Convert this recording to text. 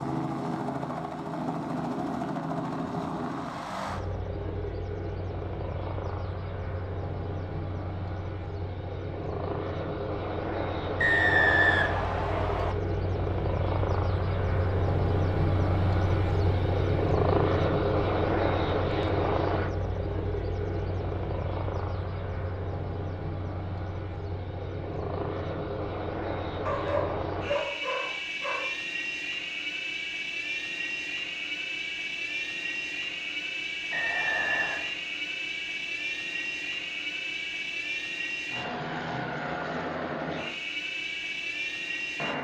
(no speech)